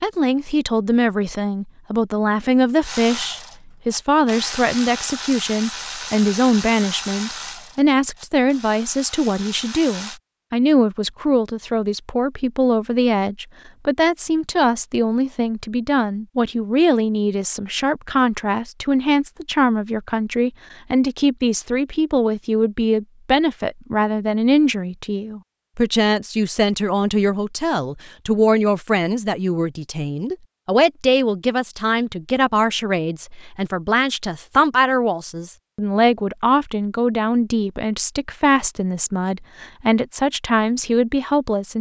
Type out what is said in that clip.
At length he told them everything, about the laughing of the fish, his father's threatened execution, and his own banishment, and asked their advice as to what he should do. I knew it was cruel to throw these poor people over the edge, but that seemed to us the only thing to be done. What you really need is some sharp contrast to enhance the charm of your country, and to keep these 3 people with you would be a benefit rather than an injury to you. Perchance you sent her on to your hotel to warn your friends that you were detained? A wet day will give us time to get up our charades, and for Blanche to thump at her waltzes. The leg would often go down deep and stick fast in this mud, and at such times he would be helpless